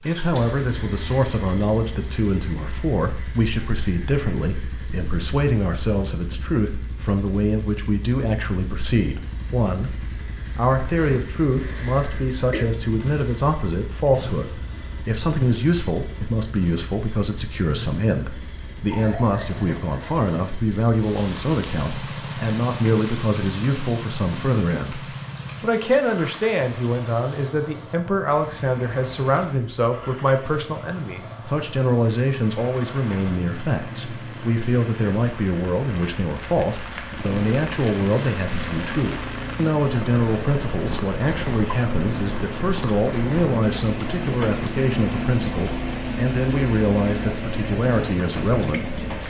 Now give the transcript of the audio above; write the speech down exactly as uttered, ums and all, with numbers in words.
If, however, this were the source of our knowledge that two and two are four, we should proceed differently in persuading ourselves of its truth from the way in which we do actually proceed. one. Our theory of truth must be such as to admit of its opposite, falsehood. If something is useful, it must be useful because it secures some end. The end must, if we have gone far enough, be valuable on its own account, and not merely because it is useful for some further end. What I can't understand, he went on, is that the Emperor Alexander has surrounded himself with my personal enemies. Such generalizations always remain mere facts. We feel that there might be a world in which they were false, though in the actual world they happen to be true. Knowledge of general principles, what actually happens is that first of all we realize some particular application of the principle, and then we realize that the particularity is irrelevant,